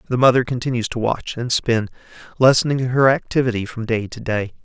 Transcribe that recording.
The mother continues to watch and spin, lessening her activity from day to day.